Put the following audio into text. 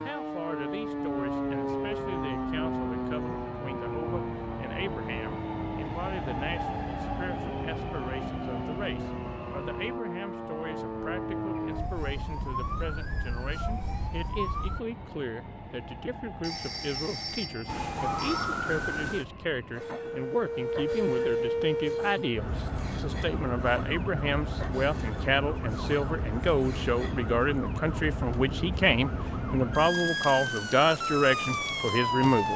How far do these stories, and especially the accounts of the covenant between Jehovah and Abraham, embody the national and spiritual aspirations of the race? Are the Abraham stories a practical inspiration to the present generation? It is equally clear that the different groups of Israel's teachers have each interpreted his character and work in keeping with their distinctive ideals. The statement about Abraham's wealth in cattle and silver and gold show regarding the country from which he came and the probable cause of God's direction for his removal.